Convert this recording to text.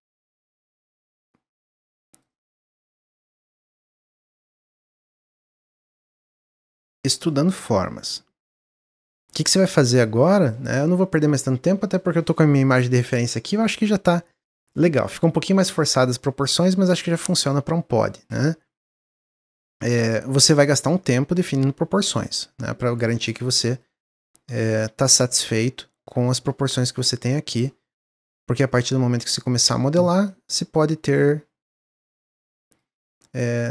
Estudando formas. O que você vai fazer agora? Eu não vou perder mais tanto tempo, até porque eu tô com a minha imagem de referência aqui, eu acho que já tá legal. Fica um pouquinho mais forçado as proporções, mas acho que já funciona para um pod, né? Você vai gastar um tempo definindo proporções, né? Para garantir que você tá satisfeito com as proporções que você tem aqui, porque a partir do momento que você começar a modelar, você pode ter